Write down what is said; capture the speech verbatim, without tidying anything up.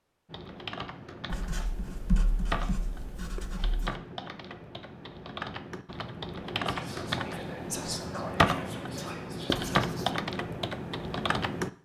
(no speech)